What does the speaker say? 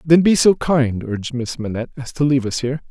Then be so kind, urged Miss Manette, as to leave us here.